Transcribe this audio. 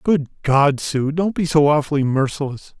Good God, Sue, don't be so awfully merciless.